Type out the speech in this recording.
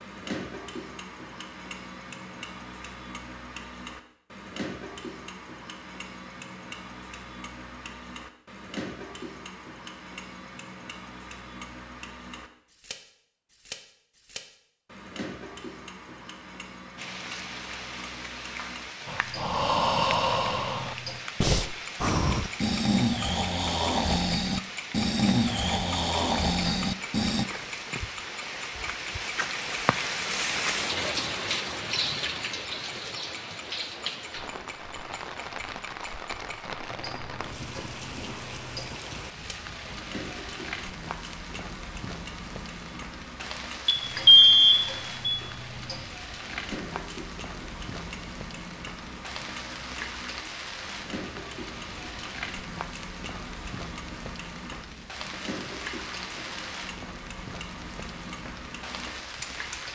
(no speech)